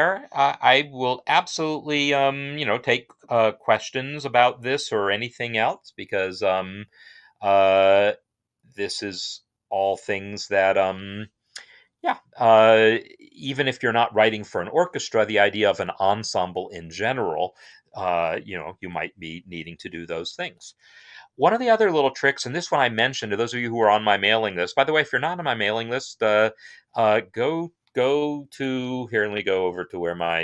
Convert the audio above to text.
I will absolutely, take questions about this or anything else, because this is all things that, even if you're not writing for an orchestra, the idea of an ensemble in general, you might be needing to do those things. One of the other little tricks, and this one I mentioned to those of you who are on my mailing list. By the way, if you're not on my mailing list, go to, here, let me go over to where my